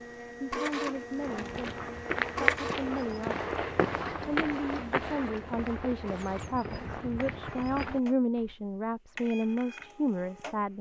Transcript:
Entangled is many, but with the many are. And in the descending contemplation of my travels, in which my often rumination wraps me in a most humorous sadness,